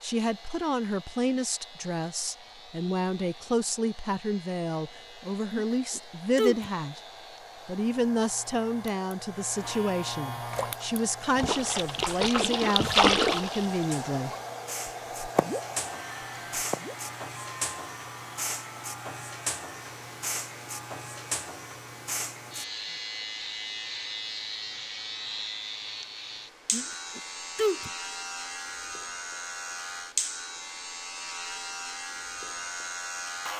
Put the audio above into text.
She had put on her plainest dress and wound a closely patterned veil over her least vivid hat. But even thus toned down to the situation, she was conscious of blazing out from it inconveniently.